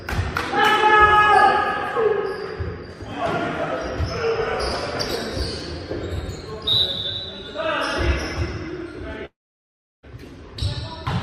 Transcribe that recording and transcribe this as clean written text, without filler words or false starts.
(no speech)